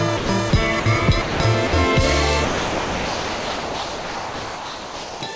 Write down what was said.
(no speech)